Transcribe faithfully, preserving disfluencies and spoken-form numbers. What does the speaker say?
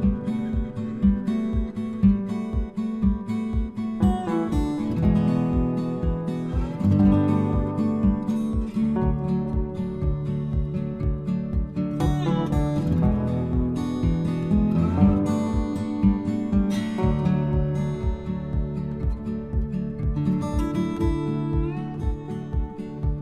(no speech)